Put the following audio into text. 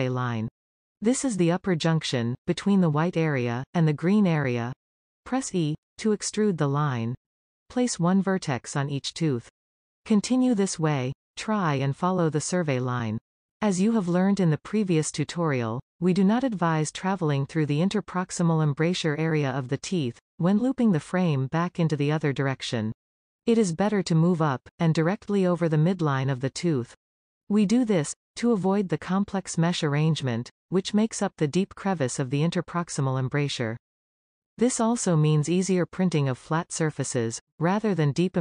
line. This is the upper junction, between the white area and the green area. Press E to extrude the line. Place one vertex on each tooth. Continue this way, try and follow the survey line. As you have learned in the previous tutorial, we do not advise traveling through the interproximal embrasure area of the teeth, when looping the frame back into the other direction. It is better to move up, and directly over the midline of the tooth. We do this, to avoid the complex mesh arrangement, which makes up the deep crevice of the interproximal embrasure. This also means easier printing of flat surfaces, rather than deep